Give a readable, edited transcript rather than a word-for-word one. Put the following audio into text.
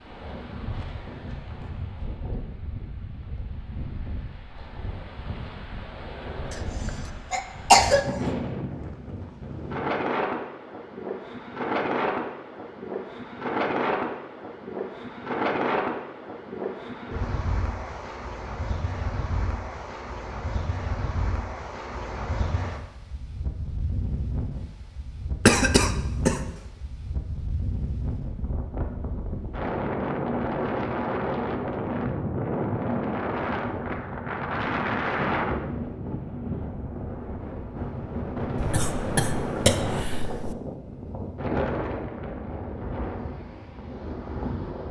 (no speech)